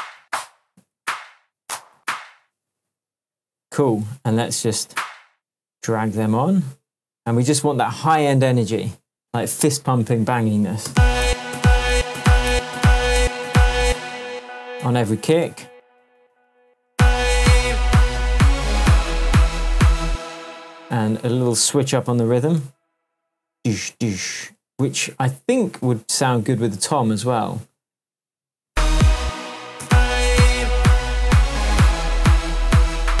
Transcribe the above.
Cool, and let's just drag them on. And we just want that high-end energy, like fist-pumping bangingness. On every kick. And a little switch up on the rhythm. Doosh, doosh, which I think would sound good with the tom as well.